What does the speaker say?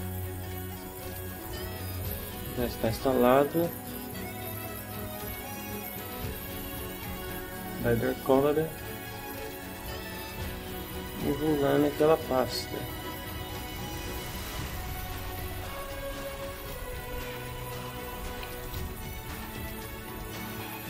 Já está instalado. Rider Color. E rolando aquela pasta.